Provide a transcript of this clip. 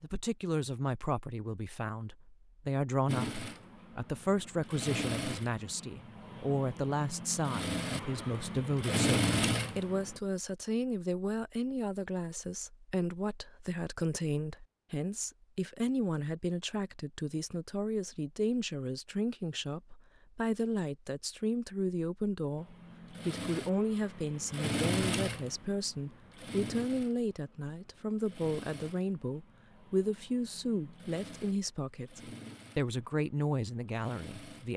The particulars of my property will be found. They are drawn up at the first requisition of His Majesty, or at the last sign of his most devoted servant. It was to ascertain if there were any other glasses, and what they had contained. Hence, if anyone had been attracted to this notoriously dangerous drinking shop by the light that streamed through the open door, it could only have been some very reckless person returning late at night from the ball at the Rainbow with a few sous left in his pocket. There was a great noise in the gallery. The